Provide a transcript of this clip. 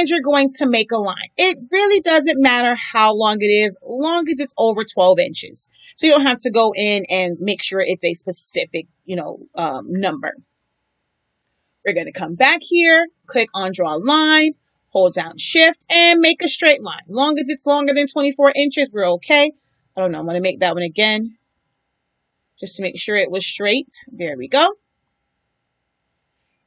you're going to make a line. It really doesn't matter how long it is, long as it's over 12 inches. So you don't have to go in and make sure it's a specific, number. We're going to come back here, click on draw line, hold down shift and make a straight line. Long as it's longer than 24 inches, we're okay. I don't know. I'm going to make that one again just to make sure it was straight. There we go.